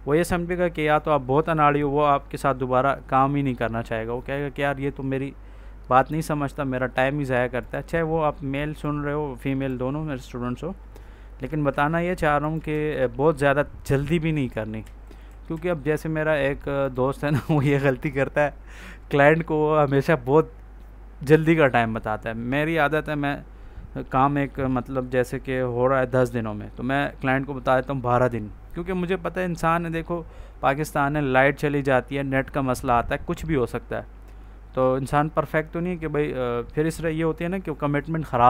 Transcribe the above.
वो ये समझेगा कि या तो आप बहुत अनाड़ी हो, वो आपके साथ दोबारा काम ही नहीं करना चाहेगा। वो कहेगा कि यार ये तो मेरी बात नहीं समझता, मेरा टाइम ही ज़ाया करता है। चाहे वो आप मेल सुन रहे हो फीमेल दोनों मेरे स्टूडेंट्स हो, लेकिन बताना ये चाह रहा हूँ कि बहुत ज़्यादा जल्दी भी नहीं करनी, क्योंकि अब जैसे मेरा एक दोस्त है ना, वो ये गलती करता है, क्लाइंट को हमेशा बहुत जल्दी का टाइम बताता है। मेरी आदत है, मैं काम एक मतलब जैसे कि हो रहा है 10 दिनों में, तो मैं क्लाइंट को बता देता हूँ 12 दिन, क्योंकि मुझे पता है इंसान है, देखो पाकिस्तान में लाइट चली जाती है, नेट का मसला आता है, कुछ भी हो सकता है, तो इंसान परफेक्ट तो नहीं है कि भाई फिर इस तरह ये होती है ना कि कमिटमेंट ख़राब